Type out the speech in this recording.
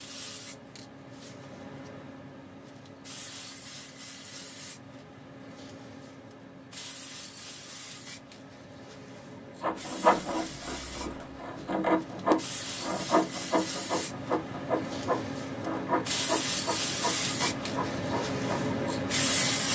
(no speech)